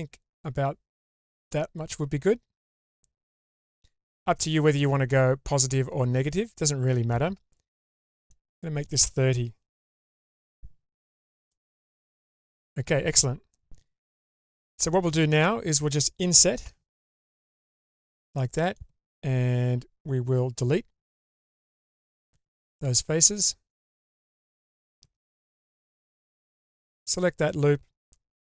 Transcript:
think about that much would be good. Up to you whether you want to go positive or negative. Doesn't really matter. I'm going to make this 30. Okay, excellent. So what we'll do now is we'll just inset like that, and we will delete those faces. Select that loop,